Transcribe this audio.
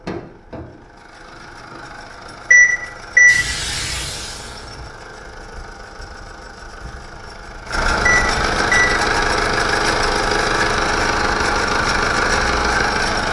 (no speech)